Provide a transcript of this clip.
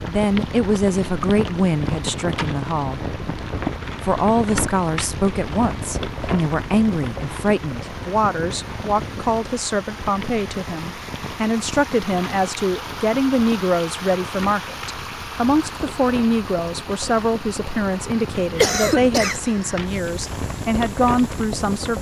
Then it was as if a great wind had struck in the hall. For all the scholars spoke at once, and they were angry and frightened. Waters called his servant Pompey to him, and instructed him as to getting the negroes ready for market. Amongst the 40 negroes were several whose appearance indicated that they had seen some years, and had gone through some